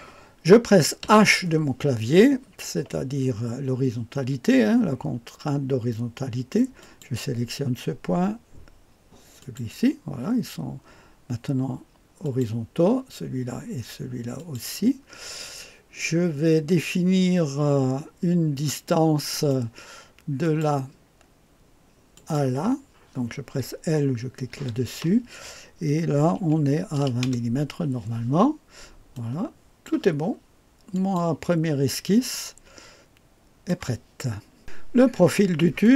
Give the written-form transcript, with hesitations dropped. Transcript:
Je presse H de mon clavier, c'est-à-dire l'horizontalité, la contrainte d'horizontalité. Je sélectionne ce point, celui-ci, voilà, ils sont maintenant horizontaux, celui-là et celui-là aussi. Je vais définir une distance de là à là, donc je presse L, je clique là-dessus, et là on est à 20 mm normalement, voilà. Tout est bon, ma première esquisse est prête. Le profil du tube.